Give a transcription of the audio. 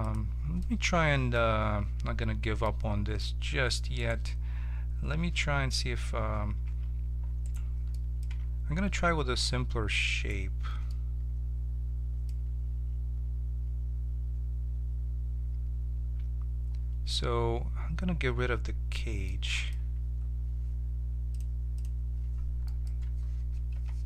Let me try and not gonna give up on this just yet. Let me try and see if I'm gonna try with a simpler shape. So I'm gonna get rid of the cage.